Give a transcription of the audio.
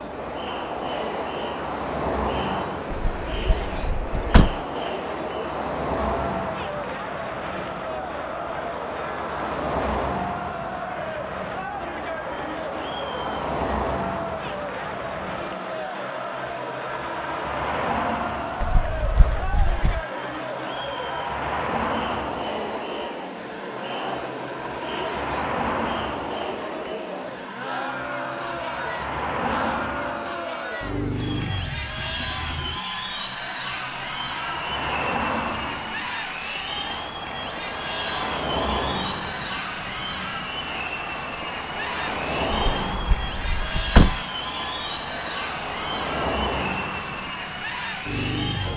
(no speech)